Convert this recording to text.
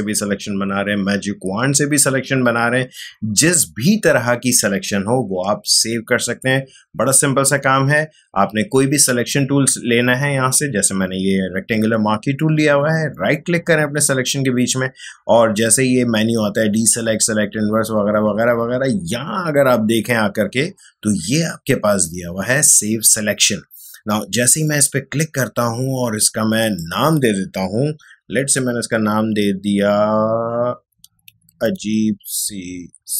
भी सिलेक्शन बना रहे हैं, मैजिक वॉन्ड से भी सिलेक्शन बना रहे हैं, जिस भी तरह की सिलेक्शन हो वो आप सेव कर सकते हैं। बड़ा सिंपल सा काम है, आपने कोई भी सिलेक्शन टूल्स लेना है यहाँ से, जैसे मैंने ये रेक्टेंगुलर मार्की टूल लिया हुआ है, राइट क्लिक करें अपने सिलेक्शन के बीच में, और जैसे ये मेन्यू आता है डीसेलेक्ट, सेलेक्ट इनवर्स वगैरह वगैरह वगैरह, यहाँ अगर आप देखें आकर के तो ये आपके पास दिया हुआ है सेव सिलेक्शन। नाउ जैसे ही मैं इस पर क्लिक करता हूँ और इसका मैं नाम दे देता हूँ, लेट्स से मैंने इसका नाम दे दिया अजीब सी